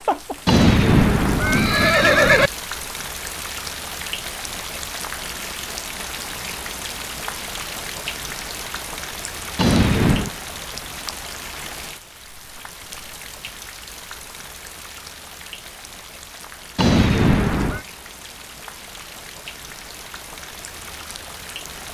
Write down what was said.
(no speech)